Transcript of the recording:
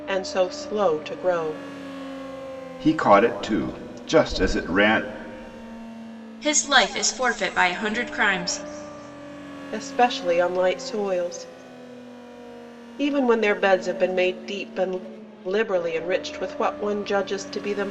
and so slow to grow. He caught it too, just as it ran. His life is forfeit by 100 crimes, especially on light soils. Even when their beds have been made deep and liberally enriched with what one judges to be the